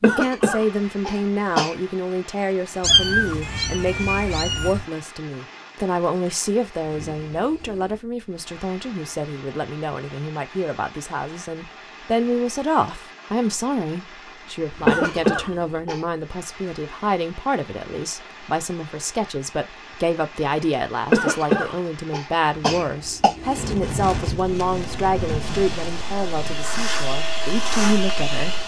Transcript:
You can't save them from pain now, you can only tear yourself from me, and make my life worthless to me. Then I will only see if there is a note or letter for me from Mr. Thornton, who said he would let me know anything he might hear about these houses, and then we will set off. I am sorry, she replied, and began to turn over in her mind the possibility of hiding part of it, at least, by some of her sketches, but gave up the idea at last, as likely only to make bad worse. Heston itself was one long straggling street running parallel to the seashore. Each time he looked at her,